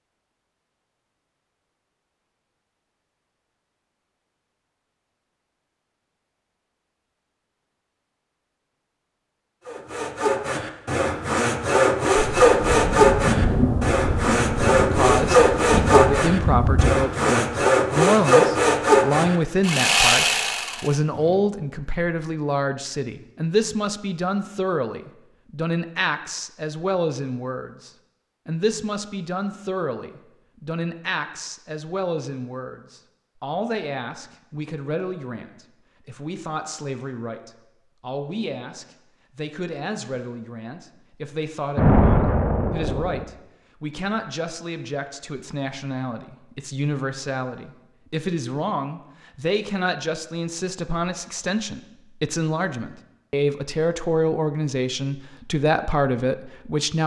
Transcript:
Improper to vote for. New Orleans, lying within that part, was an old and comparatively large city, and this must be done thoroughly, done in acts as well as in words. And this must be done thoroughly, done in acts as well as in words. All they ask, we could readily grant, if we thought slavery right. All we ask, they could as readily grant, if they thought it wrong. It is right. We cannot justly object to its nationality, its universality. If it is wrong, they cannot justly insist upon its extension, its enlargement. Gave a territorial organization to that part of it which now